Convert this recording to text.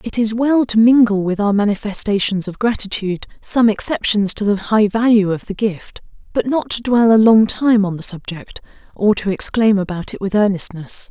It is well to mingle with our manifestations of gratitude some exceptions to the high value of the gift, but not to dwell a long time on the subject, or to exclaim about it with earnestness.